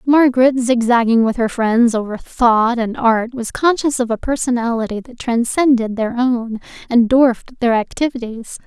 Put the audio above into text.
Margaret, zigzagging with her friends over thought and art, was conscious of a personality that transcended their own and dwarfed their activities.